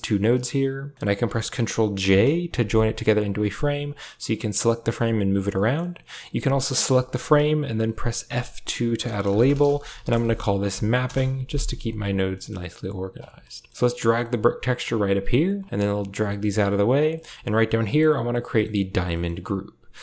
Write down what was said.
two nodes here, and I can press Ctrl J to join it together into a frame, so you can select the frame and move it around. You can also select the frame and then press F2 to add a label, and I'm going to call this mapping just to keep my nodes nicely organized. So let's drag the brick texture right up here, and then I'll drag these out of the way, and right down here I want to create the diamond group.